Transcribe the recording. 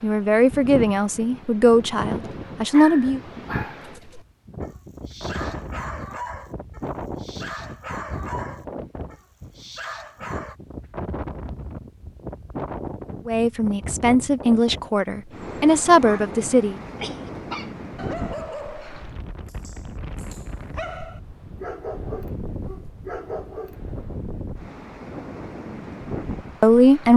You are very forgiving, Elsie. But go, child. I shall not abuse. Away from the expensive English quarter, in a suburb of the city. Slowly and